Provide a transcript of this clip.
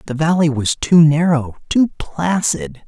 The valley was too narrow, too placid.